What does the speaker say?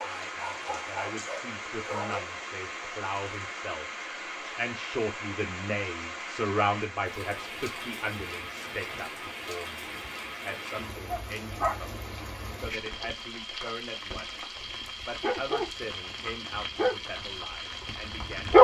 I would treat with none save Cloud himself, and shortly the knave, surrounded by perhaps 50 underlings, stepped up before me, at some sort of engine, so that it had to return at once. But the other 7 came out to the battle line and began